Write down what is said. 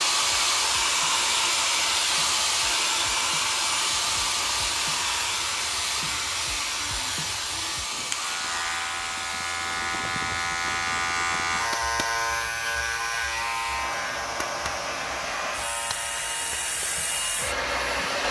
(no speech)